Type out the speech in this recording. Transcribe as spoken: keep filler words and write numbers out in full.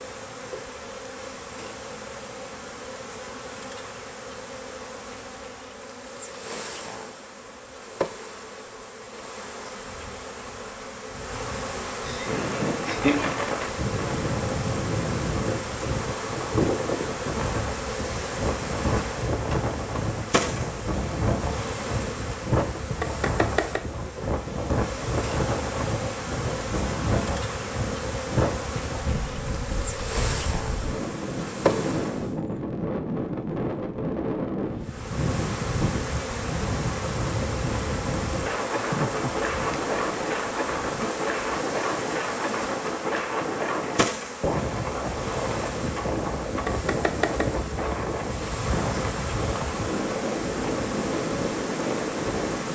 (no speech)